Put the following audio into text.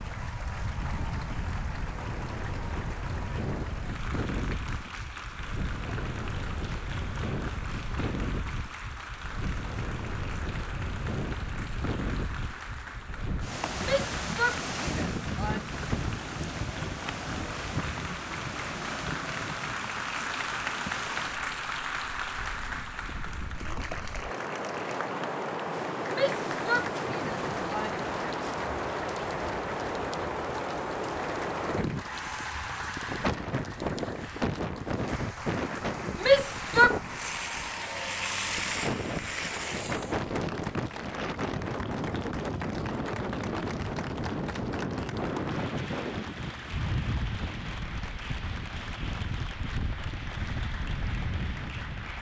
(no speech)